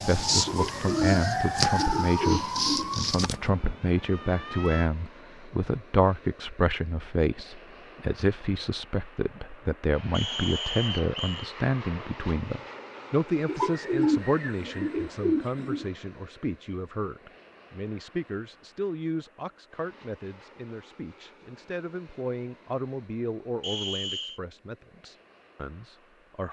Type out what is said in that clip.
Best just look from Am to the trumpet major, and from the trumpet major back to Am, with a dark expression of face, as if he suspected that there might be a tender understanding between them. Note the emphasis and subordination in some conversation or speech you have heard. Many speakers still use ox cart methods in their speech instead of employing automobile or overland express methods.